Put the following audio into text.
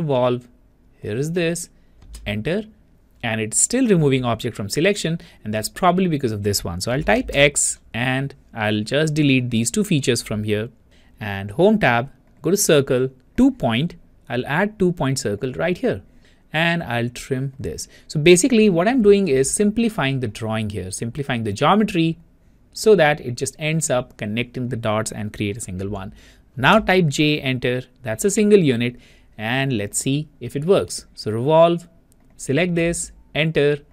valve. Here is this, enter, and it's still removing object from selection, and that's probably because of this one. So I'll type X and I'll just delete these two features from here. And home tab, go to circle, 2 point, I'll add 2 point circle right here. And I'll trim this. So basically what I'm doing is simplifying the drawing here, simplifying the geometry so that it just ends up connecting the dots and create a single one. Now type J, enter, that's a single unit, and let's see if it works. So revolve, select this, enter,